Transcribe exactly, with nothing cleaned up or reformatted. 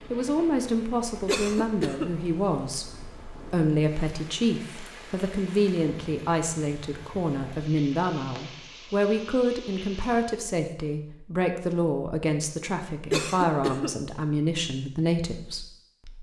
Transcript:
It was almost impossible to remember who he was, only a petty chief of the conveniently isolated corner of Mindanao, where we could, in comparative safety, break the law against the traffic in firearms and ammunition with the natives.